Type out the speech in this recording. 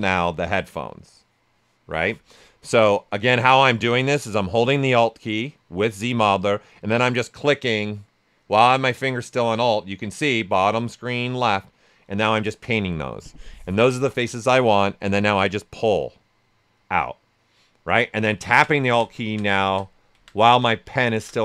now the headphones, right? So again, how I'm doing this is I'm holding the Alt key with ZModeler, and then I'm just clicking while I have my finger still on Alt. You can see bottom screen left, and now I'm just painting those. And those are the faces I want, and then now I just pull out, right? And then tapping the Alt key now while my pen is still